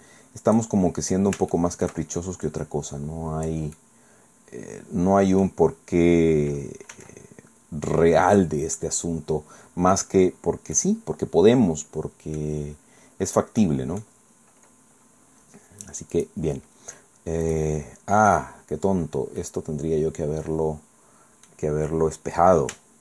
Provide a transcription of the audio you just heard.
estamos como que siendo un poco más caprichosos que otra cosa. No hay un porqué real de este asunto, más que porque sí, porque podemos, porque es factible, ¿no? Así que, bien. Qué tonto. Esto tendría yo que haberlo espejado.